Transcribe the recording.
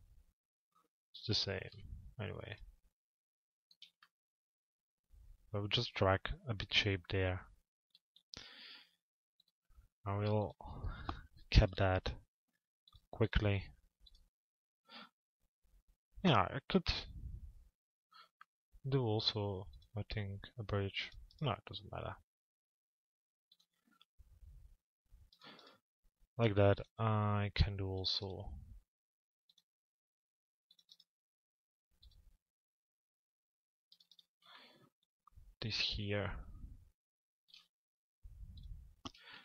It's the same anyway. I will just drag a bit shape there. I will cap that quickly. Yeah, I could do also, I think, a bridge. No, it doesn't matter. Like that. I can do also this here.